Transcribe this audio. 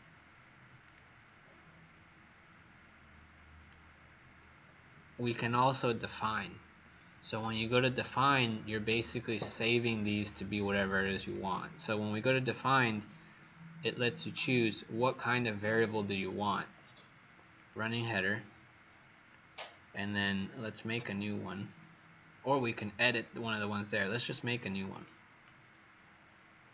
we can also define. So when you go to define, you're basically saving these to be whatever it is you want. So when we go to define, it lets you choose what kind of variable do you want. Running header, and then let's make a new one, or we can edit one of the ones there. Let's just make a new one.